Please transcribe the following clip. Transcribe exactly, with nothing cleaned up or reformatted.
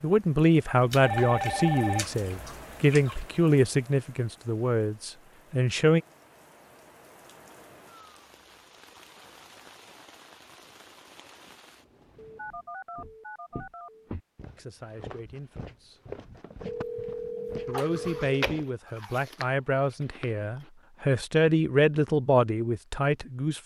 "You wouldn't believe how glad we are to see you," he said, giving peculiar significance to the words, and showing exercise great influence. The rosy baby with her black eyebrows and hair, her sturdy red little body with tight goose